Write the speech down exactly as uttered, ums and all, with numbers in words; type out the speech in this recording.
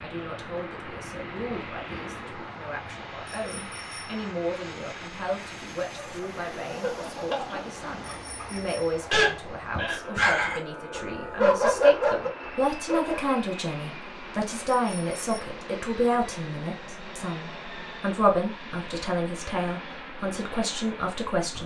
I do not hold that we are so ruled by these that we have no action of our own, any more than we are compelled to be wet through by rain or scorched by the sun. We may always go into a house or shelter beneath a tree and thus escape them. Light another candle, Jenny. That is dying in its socket. It will be out in a minute, son. And Robin, after telling his tale, answered question after question.